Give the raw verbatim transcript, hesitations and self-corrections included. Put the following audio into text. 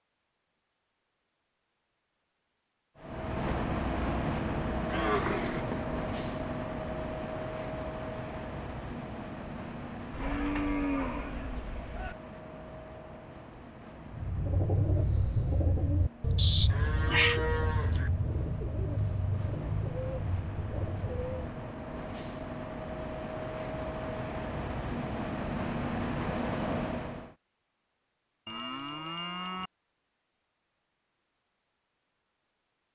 (no speech)